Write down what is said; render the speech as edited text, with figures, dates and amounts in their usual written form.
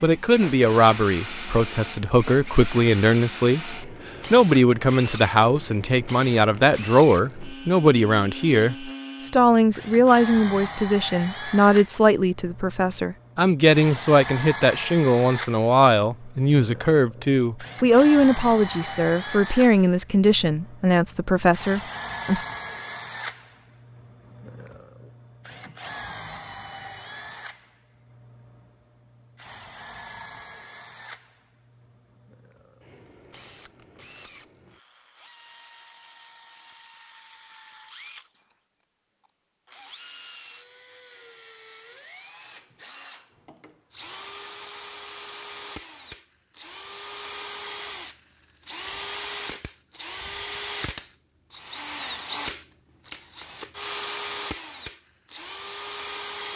But it couldn't be a robbery, protested Hooker quickly and earnestly. Nobody would come into the house and take money out of that drawer. Nobody around here. Stallings, realizing the boy's position, nodded slightly to the professor. I'm getting so I can hit that shingle once in a while, and use a curve too. We owe you an apology, sir, for appearing in this condition, announced the professor.